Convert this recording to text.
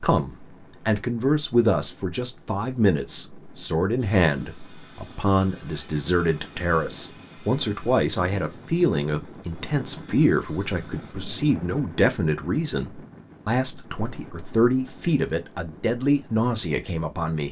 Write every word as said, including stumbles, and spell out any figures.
Come and converse with us for just five minutes, sword in hand, upon this deserted terrace." Once or twice I had a feeling of intense fear for which I could perceive no definite reason. The last twenty or thirty feet of it a deadly nausea came upon me.